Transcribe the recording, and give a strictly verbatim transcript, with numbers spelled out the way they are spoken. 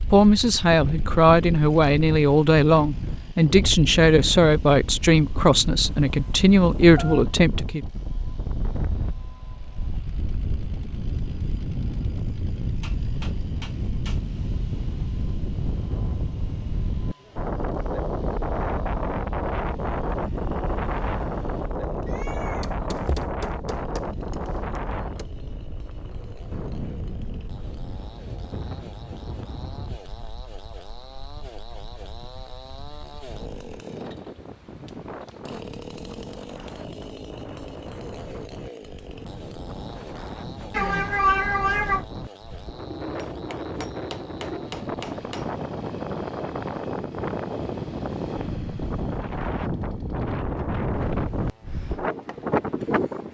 Poor Missus Hale had cried in her way nearly all day long, and Dixon showed her sorrow by extreme crossness and a continual irritable attempt to keep